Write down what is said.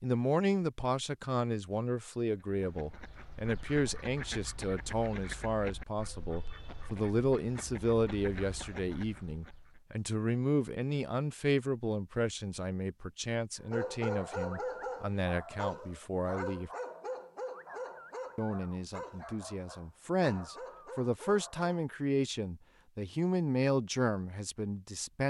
In the morning, the Pasha Khan is wonderfully agreeable, and appears anxious to atone as far as possible for the little incivility of yesterday evening, and to remove any unfavorable impressions I may perchance entertain of him on that account before I leave. In his enthusiasm. Friends, for the first time in creation, the human male germ has been dispensed